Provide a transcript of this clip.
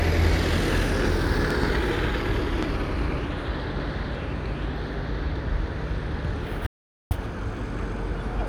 (no speech)